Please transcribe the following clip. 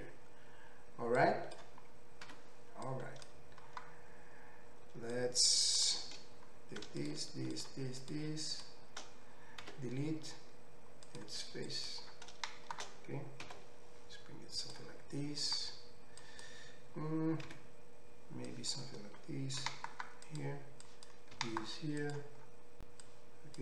All right. Let's take this, delete, and space. Okay, let's bring it something like this. Maybe something like this here, this here.